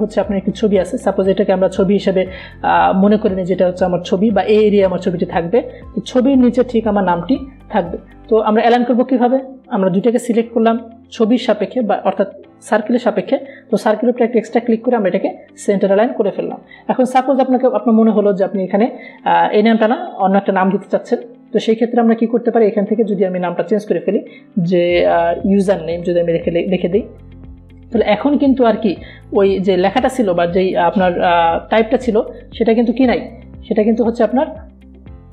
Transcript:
হচ্ছে আপনার একটি ছবি আছে, সাপোজ এটাকে আমরা ছবি হিসেবে মনে করে নিই, যেটা হচ্ছে আমার ছবি বা এই এরিয়া আমার ছবিটি থাকবে। তো ছবির নিচে ঠিক আমার নামটি থাকবে। তো আমরা অ্যালাইন করবো কীভাবে? আমরা দুইটাকে সিলেক্ট করলাম ছবির সাপেক্ষে বা অর্থাৎ সার্কেলের সাপেক্ষে। তো সার্কেলের উপরে একটা এক্সট্রা ক্লিক করে আমরা এটাকে সেন্টার অ্যালাইন করে ফেললাম। এখন সাপোজ আপনার মনে হলো যে আপনি এখানে এই নামটা না অন্য একটা নাম দিতে চাচ্ছেন। তো সেই ক্ষেত্রে আমরা কি করতে পারি, এখান থেকে যদি আমি নামটা চেঞ্জ করে ফেলি, যে ইউজার নেম যদি আমি লিখে দিই, তাহলে এখন কিন্তু আর কি ওই যে লেখাটা ছিল বা যেই আপনার টাইপটা ছিল সেটা কিন্তু কি নাই, সেটা কিন্তু হচ্ছে আপনার